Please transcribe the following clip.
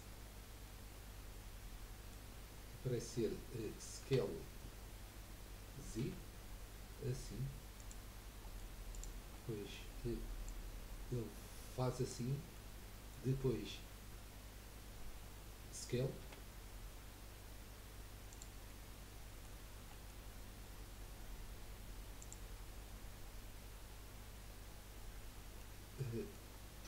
para ser scale z, assim, depois ele faz assim, depois scale,